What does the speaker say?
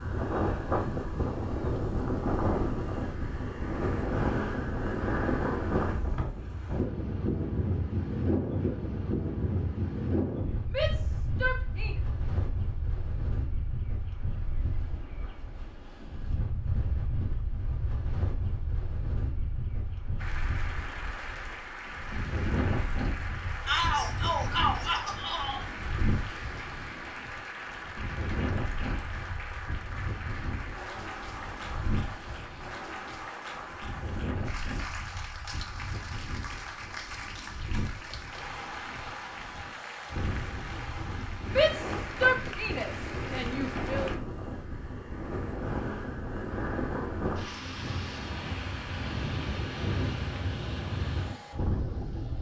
Mr. Pink! Ow! Ow! Ow! Ow! Ow! Mr. Penis, can you still...